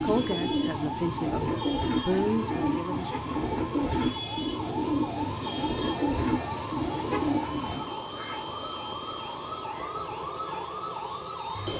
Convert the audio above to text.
Coal gas has an offensive odor, burns with a yellowish